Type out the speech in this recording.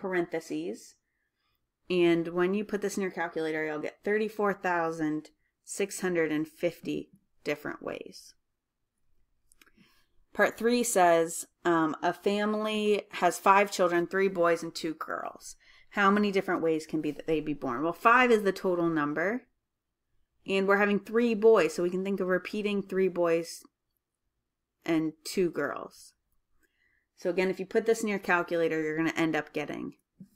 parentheses. And when you put this in your calculator, you'll get 34,650 different ways. Part 3 says, a family has 5 children, 3 boys and 2 girls. How many different ways can they be born? Well, 5 is the total number. And we're having 3 boys, so we can think of repeating 3 boys and 2 girls. So again, if you put this in your calculator, you're going to end up getting